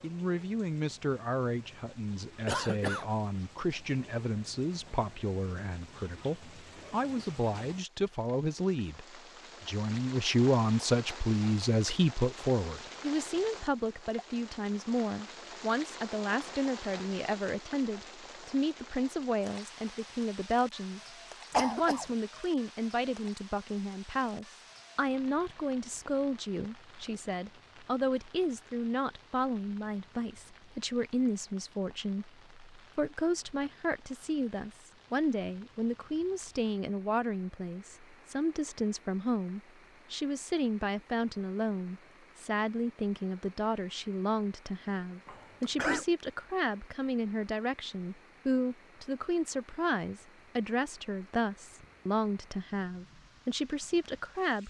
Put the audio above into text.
In reviewing Mr. R.H. Hutton's essay on Christian Evidences, Popular and Critical, I was obliged to follow his lead, joining issue on such pleas as he put forward. He was seen in public but a few times more, once at the last dinner party he ever attended, to meet the Prince of Wales and the King of the Belgians, and once when the Queen invited him to Buckingham Palace. "I am not going to scold you," she said, "although it is through not following my advice that you are in this misfortune, for it goes to my heart to see you thus." One day, when the Queen was staying in a watering place, some distance from home, she was sitting by a fountain alone, sadly thinking of the daughter she longed to have, when she perceived a crab coming in her direction, who, to the Queen's surprise, addressed her thus, longed to have. When she perceived a crab